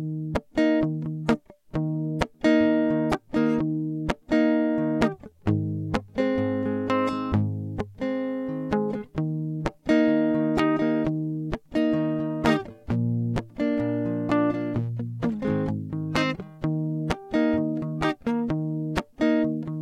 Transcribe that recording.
(no speech)